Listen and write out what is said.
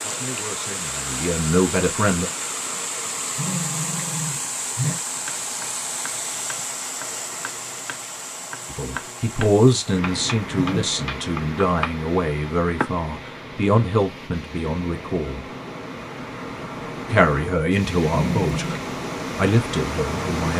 You're no better friend. He paused and seemed to listen to them dying away very far, beyond help and beyond recall. Carry her into our boat. I lifted her with my